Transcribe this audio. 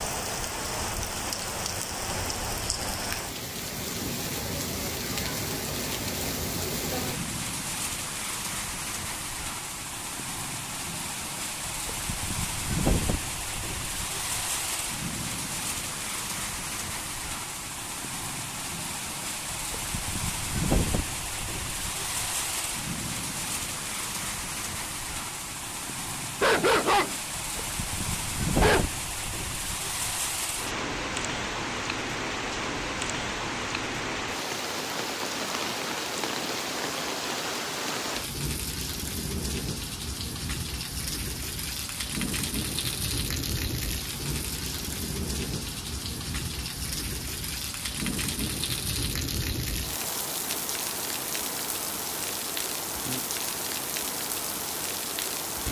(no speech)